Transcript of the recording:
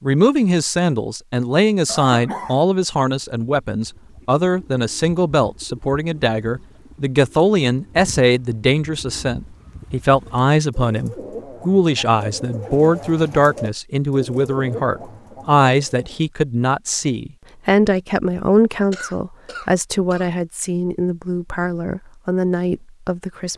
Removing his sandals and laying aside all of his harness and weapons other than a single belt supporting a dagger, the Gatholian essayed the dangerous ascent. He felt eyes upon him, ghoulish eyes that bored through the darkness into his withering heart, eyes that he could not see. And I kept my own counsel as to what I had seen in the blue parlor on the night of the Christmas